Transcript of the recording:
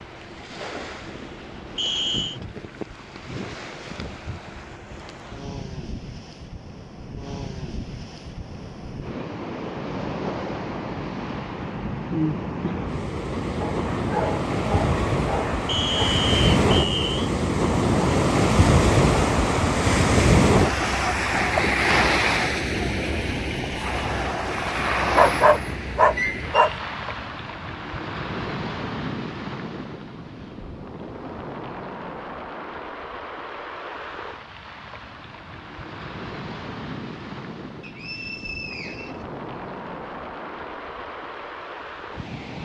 (no speech)